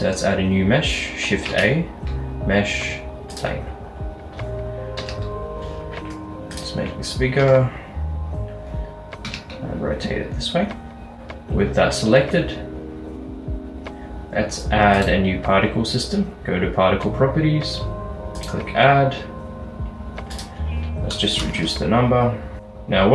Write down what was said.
Let's add a new mesh, Shift A, mesh, plane. Let's make this bigger and rotate it this way. With that selected, let's add a new particle system. Go to particle properties, click add. Let's just reduce the number. Now